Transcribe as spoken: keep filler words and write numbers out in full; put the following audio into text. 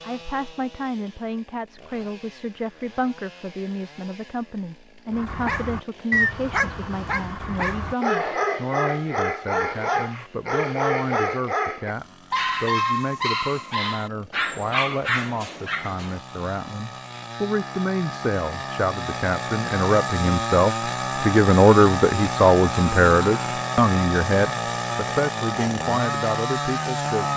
I have passed my time in playing cat's cradle with Sir Geoffrey Bunker for the amusement of the company, and in confidential communications with my aunt and Lady Drummond." "Nor I either," said the captain; "but Bill Marline deserves the cat, though as you make it a personal matter, why I'll let him off this time, Mister Rattling." "We'll reef the mainsail," shouted the captain, interrupting himself to give an order that he saw was imperative. "Young in your head, especially being quiet about other people's business."